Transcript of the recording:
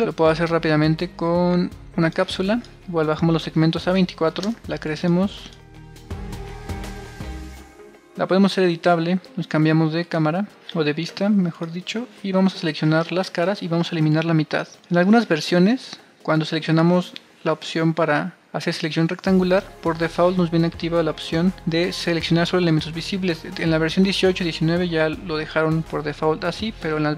Lo puedo hacer rápidamente con una cápsula. Igual bajamos los segmentos a 24, la crecemos. La podemos hacer editable, nos cambiamos de cámara o de vista, mejor dicho, y vamos a seleccionar las caras y vamos a eliminar la mitad. En algunas versiones, cuando seleccionamos la opción para hacer selección rectangular, por default nos viene activa la opción de seleccionar solo elementos visibles. En la versión 18 y 19 ya lo dejaron por default así, pero en la